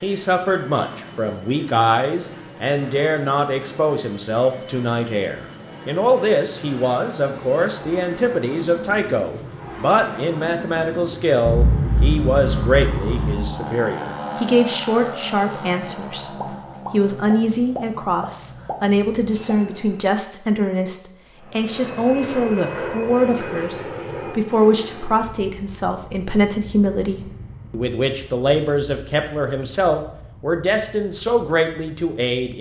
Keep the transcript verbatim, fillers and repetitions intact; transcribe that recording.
He suffered much from weak eyes, and dare not expose himself to night air. In all this he was, of course, the antipodes of Tycho, but in mathematical skill he was greatly his superior. He gave short, sharp answers. He was uneasy and cross, unable to discern between jest and earnest, anxious only for a look, a word of hers, before which to prostrate himself in penitent humility, with which the labors of Kepler himself were destined so greatly to aid